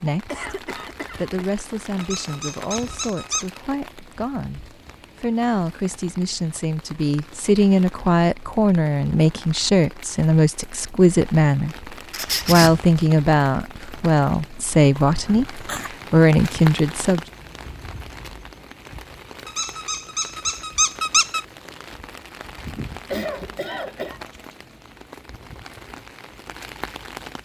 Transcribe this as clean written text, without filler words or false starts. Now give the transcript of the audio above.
Next, that the restless ambitions of all sorts were quite gone. For now, Christie's mission seemed to be sitting in a quiet corner and making shirts in the most exquisite manner, while thinking about, well, say botany, or any kindred subject.